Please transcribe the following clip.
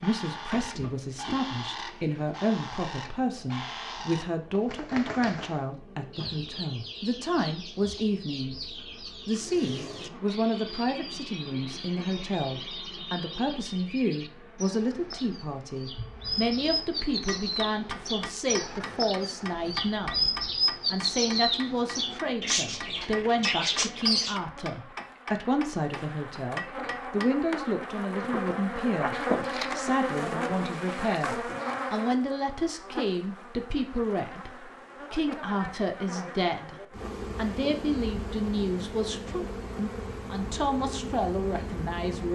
Mrs. Presty was established in her own proper person, with her daughter and grandchild at the hotel. The time was evening. The scene was one of the private sitting rooms in the hotel, and the purpose in view was a little tea party. Many of the people began to forsake the false knight now, and saying that he was a traitor, they went back to King Arthur. At one side of the hotel, the windows looked on a little wooden pier, sadly in want of repair. And when the letters came, the people read, "King Arthur is dead," and they believed the news was true, and Tom Ostrello recognized